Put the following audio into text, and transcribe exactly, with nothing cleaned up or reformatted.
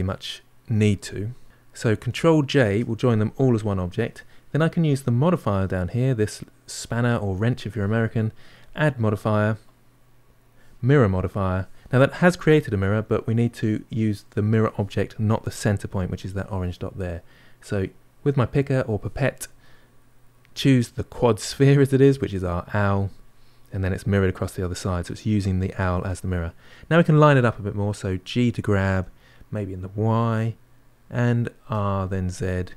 much need to. So Control J will join them all as one object. Then I can use the modifier down here, this spanner or wrench if you're American, add modifier, mirror modifier. Now that has created a mirror, but we need to use the mirror object, not the center point, which is that orange dot there. So with my picker or pipette, choose the quad sphere as it is, which is our owl, and then it's mirrored across the other side, so it's using the owl as the mirror. Now we can line it up a bit more, so G to grab, maybe in the Y, and R then Z